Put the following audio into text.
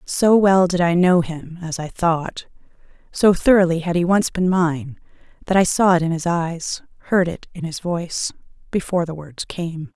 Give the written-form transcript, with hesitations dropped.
So well did I know him, as I thought. So thoroughly had he once been mine, that I saw it in his eyes, heard it in his voice, before the words came.